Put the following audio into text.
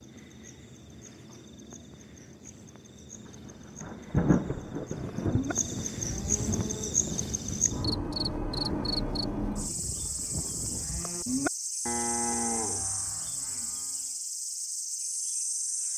(no speech)